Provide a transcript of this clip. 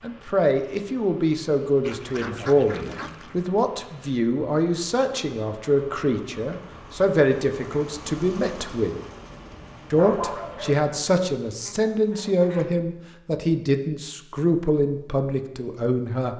And pray, if you will be so good as to inform me, with what view are you searching after a creature so very difficult to be met with? Short, she had such an ascendancy over him that he didn't scruple in public to own her